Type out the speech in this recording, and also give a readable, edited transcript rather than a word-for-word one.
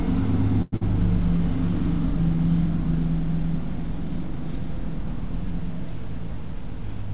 (no speech)